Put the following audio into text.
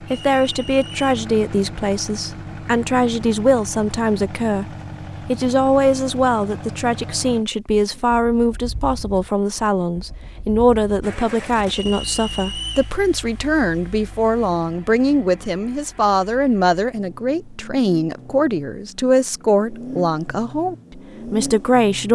If there is to be a tragedy at these places, and tragedies will sometimes occur, it is always as well that the tragic scene should be as far removed as possible from the salons, in order that the public eye should not suffer. The prince returned before long, bringing with him his father and mother and a great train of courtiers to escort Lanka home. Mr. Grey should